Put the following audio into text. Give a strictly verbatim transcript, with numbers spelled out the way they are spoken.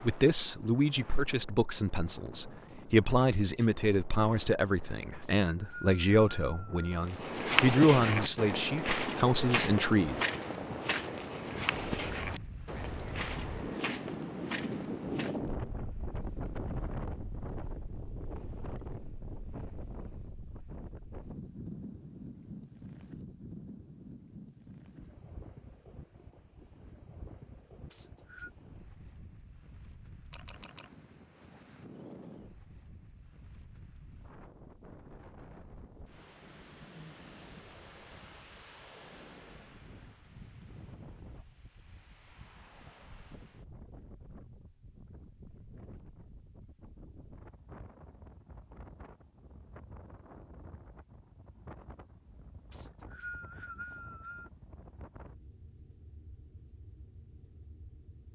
With this, Luigi purchased books and pencils. He applied his imitative powers to everything, and, like Giotto when young, he drew on his slate sheep, houses, and trees.